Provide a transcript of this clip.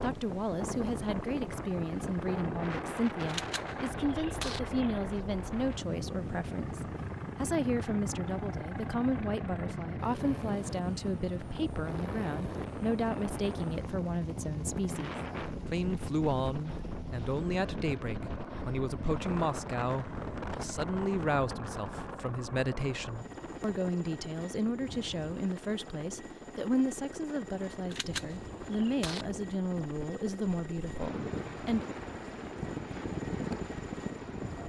Dr. Wallace, who has had great experience in breeding Bombyx cynthia, is convinced that the females evince no choice or preference. As I hear from Mr. Doubleday, the common white butterfly often flies down to a bit of paper on the ground, no doubt mistaking it for one of its own species. Plane flew on, and only at daybreak, when he was approaching Moscow, he suddenly roused himself from his meditation. Foregoing details in order to show, in the first place, that when the sexes of butterflies differ, the male, as a general rule, is the more beautiful, and